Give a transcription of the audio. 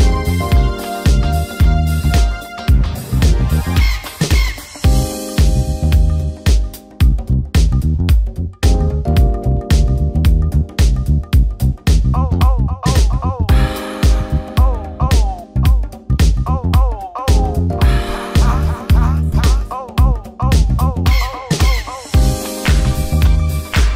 (no speech)